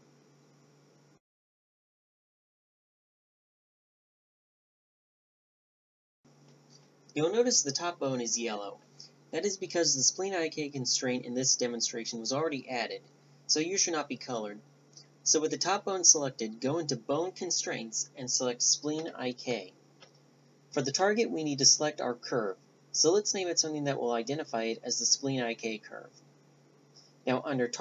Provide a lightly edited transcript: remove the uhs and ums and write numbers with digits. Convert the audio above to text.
You'll notice the top bone is yellow. That is because the spleen IK constraint in this demonstration was already added, so yours should not be colored. So with the top bone selected, go into Bone Constraints and select Spleen IK. For the target, we need to select our curve, so let's name it something that will identify it as the Spleen IK curve. Now under